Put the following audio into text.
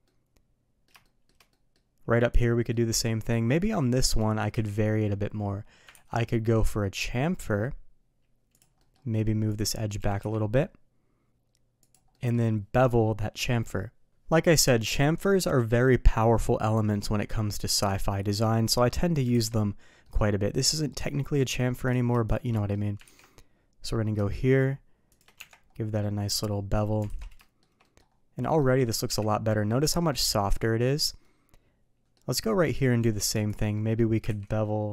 Right up here we could do the same thing. Maybe on this one I could vary it a bit more. I could go for a chamfer, maybe move this edge back a little bit, and then bevel that chamfer. Like I said, chamfers are very powerful elements when it comes to sci-fi design, so I tend to use them quite a bit. This isn't technically a chamfer anymore, but you know what I mean. So we're going to go here, give that a nice little bevel, and already this looks a lot better. Notice how much softer it is. Let's go right here and do the same thing. Maybe we could bevel